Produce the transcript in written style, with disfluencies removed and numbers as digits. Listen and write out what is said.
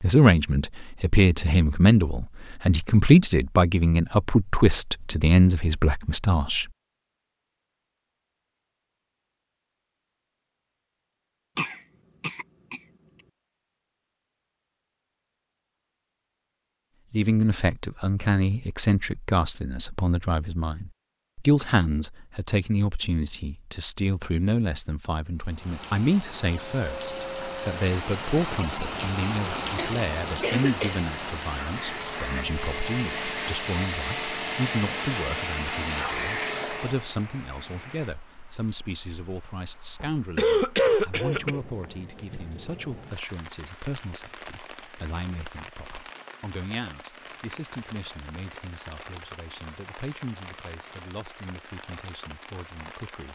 This arrangement appeared to him commendable, and he completed it by giving an upward twist to the ends of his black moustache. Leaving an effect of uncanny, eccentric ghastliness upon the driver's mind. Guilt Hans had taken the opportunity to steal through no less than 520 minutes. I mean to say first that there is but poor comfort in being able to declare that any given act of violence, damaging property, destroying life, is not the work of amateurs in the field, but of something else altogether, some species of authorised scoundrelism. I want your authority to give him such assurances of personal safety as I may think proper. On going out, the Assistant Commissioner made to himself the observation that the patrons of the place had lost in the frequentation of fraudulent cookery